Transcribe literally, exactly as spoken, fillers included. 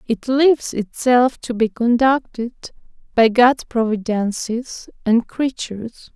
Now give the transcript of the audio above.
It leaves itself to be conducted by God's providences and creatures.